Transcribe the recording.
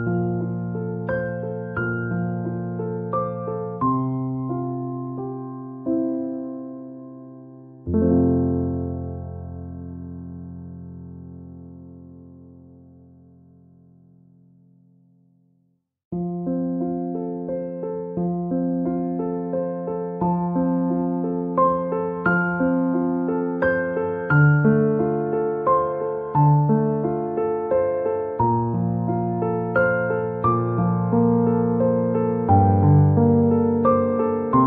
(no speech)